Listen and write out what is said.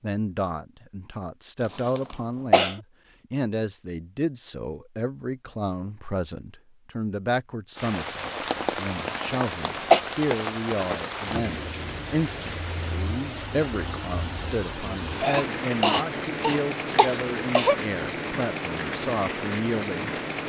Then Dot and Tot stepped out upon land, and as they did so every clown present turned a backward somersault, and shouting, "Here we are again!" Instantly every clown stood upon his head and knocked his heels together in the air, clapping them soft and yielding.